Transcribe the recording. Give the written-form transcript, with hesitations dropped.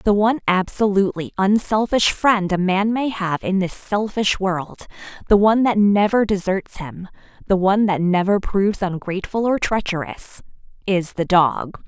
The one absolutely unselfish friend a man may have in this selfish world, the one that never deserts him, the one that never proves ungrateful or treacherous, is the dog.